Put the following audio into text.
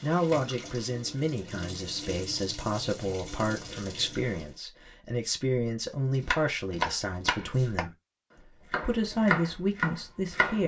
Now logic presents many kinds of space as possible apart from experience, and experience only partially decides between them. Put aside this weakness, this fear.